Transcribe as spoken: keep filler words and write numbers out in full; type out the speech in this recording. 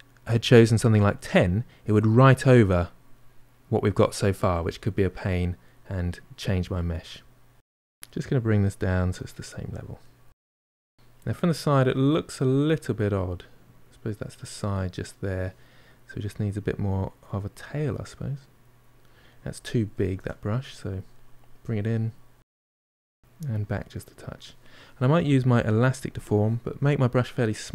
had chosen something like ten, it would write over what we've got so far, which could be a pain, and change my mesh. Just going to bring this down so it's the same level. Now from the side it looks a little bit odd. I suppose that's the side just there, so it just needs a bit more of a tail, I suppose. That's too big, that brush, so bring it in and back just a touch. And I might use my elastic deform, but make my brush fairly small.